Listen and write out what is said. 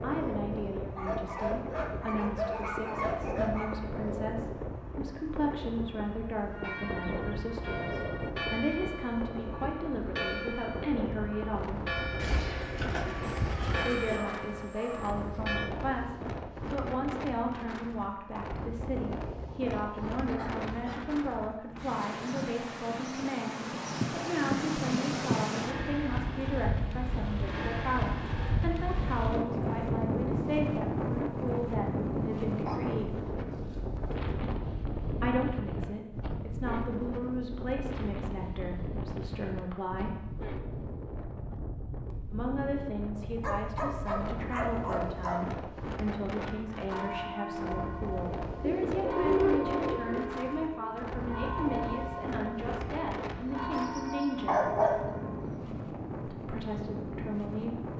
I have an idea, your majesty, announced the sixth youngest princess, whose complexion was rather darker than that of her sisters, and it has come to me quite deliberately without any hurry at all. They dared not disobey Polychrome's request, so at once they all turned and walked back to the city. He had often wondered how the magic umbrella could fly and obey Spalding's commands, but now he plainly saw that the thing must be directed by some invisible power, and that power was quite likely to save them from the cruel death that had been decreed. "I don't mix it. It's not the Boolooroo's place to mix nectar," was the stern reply. Among other things, he advised his son to travel for a time, until the king's anger should have somewhat cooled. "There is yet time for me to return and save my father from an ignominious and unjust death, and the king from danger," protested Tourmaline.